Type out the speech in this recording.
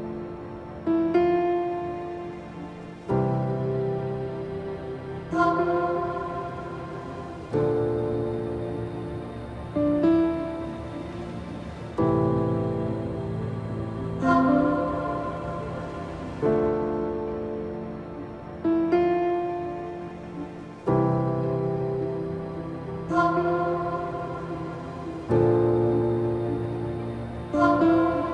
(no speech)